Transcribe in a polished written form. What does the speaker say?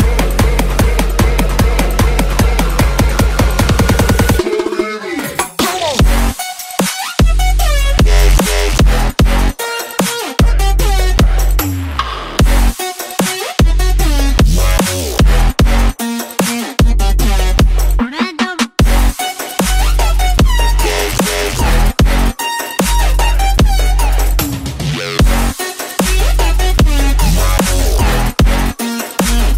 (no speech)